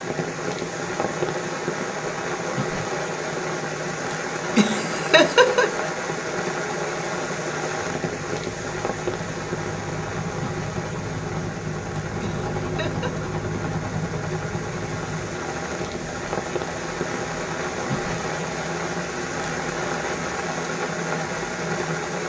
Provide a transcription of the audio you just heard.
(no speech)